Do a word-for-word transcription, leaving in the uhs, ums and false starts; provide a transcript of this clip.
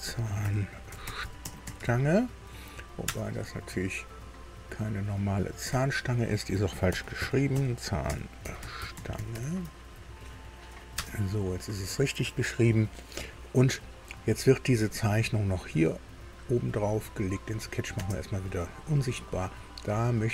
Zahnstange. Wobei das natürlich keine normale Zahnstange ist. Die ist auch falsch geschrieben. Zahnstange. So, jetzt ist es richtig geschrieben. Und jetzt wird diese Zeichnung noch hier oben drauf gelegt. Den Sketch machen wir erstmal wieder unsichtbar. Da möchte